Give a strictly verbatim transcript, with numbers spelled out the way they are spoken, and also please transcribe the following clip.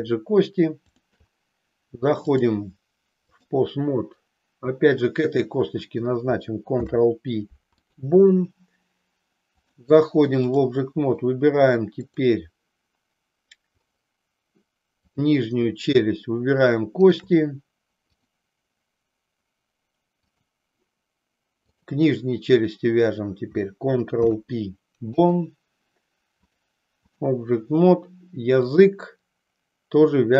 же кости. Заходим в постмод. Опять же к этой косточке назначим контрол пи. Бум. Заходим в Object Mode. Выбираем теперь нижнюю челюсть. Выбираем кости. К нижней челюсти вяжем теперь контрол пи. Bone. Object Mode. Язык тоже вяжем.